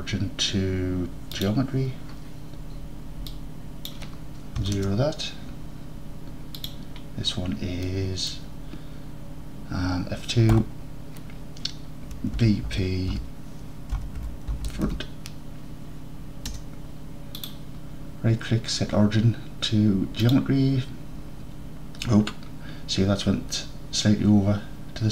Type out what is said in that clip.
to geometry, 0 that. This one is F2, BP front. Right click, set origin to geometry. Oh, see, that's went slightly over